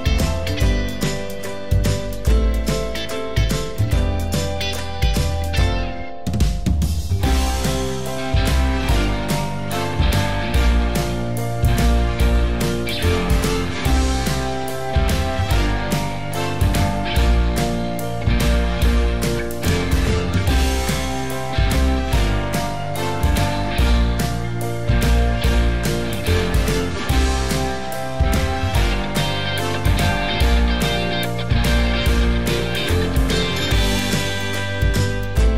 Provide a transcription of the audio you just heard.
(no speech)